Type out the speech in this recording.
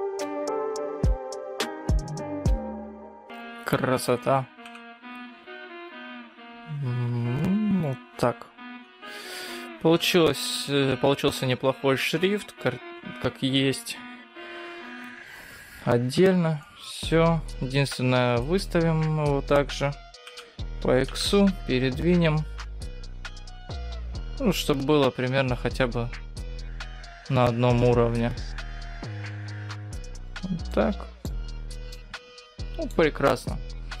Красота. Вот так. Получился неплохой шрифт, как есть. Отдельно. Все. Единственное, выставим его также по X, передвинем. Ну, чтобы было примерно хотя бы на одном уровне. Вот так. Ну, прекрасно.